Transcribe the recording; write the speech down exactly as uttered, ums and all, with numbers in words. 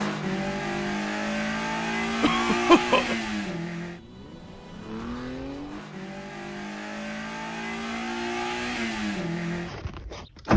(no speech)